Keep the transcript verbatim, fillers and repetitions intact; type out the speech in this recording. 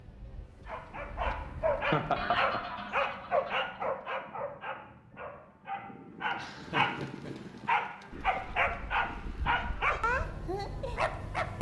(no speech)